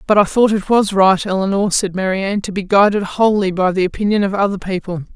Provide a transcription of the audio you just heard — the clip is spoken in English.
"But I thought it was right, Eleanor," said Marianne, "to be guided wholly by the opinion of other people.